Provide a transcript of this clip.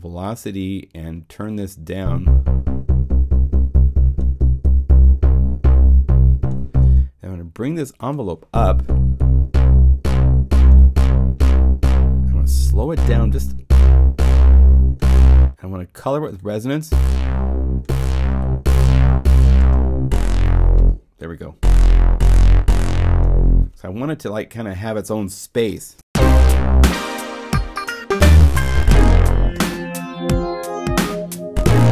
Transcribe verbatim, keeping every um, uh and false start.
velocity and turn this down. I'm going to bring this envelope up. I'm going to slow it down just. I want to color it with resonance. There we go. So I want it to like kind of have its own space.